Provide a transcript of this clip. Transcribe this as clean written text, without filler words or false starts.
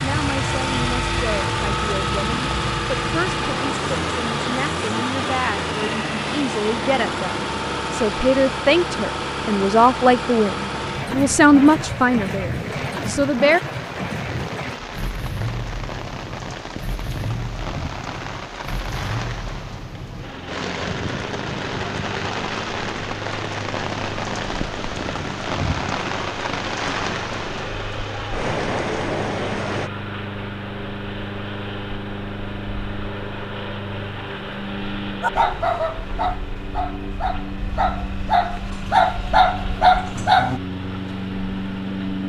Now my son, you must go, my dear woman. But first put these sticks and this napkin in your bag, where you can easily get at them. So Peter thanked her and was off like the wind. It will sound much finer there. So the bear...